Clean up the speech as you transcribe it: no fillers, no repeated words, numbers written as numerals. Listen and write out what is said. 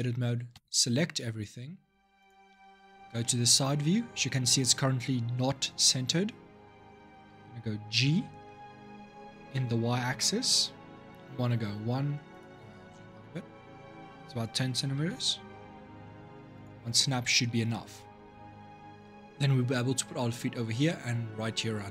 edit mode, select everything, go to the side view. As you can see, it's currently not centered. I'm going to go G in the y-axis. I want to go 1, it's about 10 centimeters. 1 snap should be enough. Then we'll be able to put our feet over here and right here around.